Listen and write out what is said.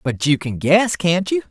But you can guess, can't you?